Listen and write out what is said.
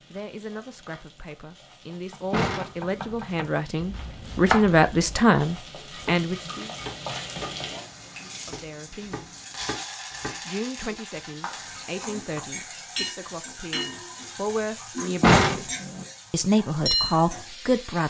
There is another scrap of paper in this all but illegible handwriting written about this time, and which of their opinion. June 22nd, 1830, 6 o'clock p.m. Falworth, near Bradford. His neighborhood called Good Brother.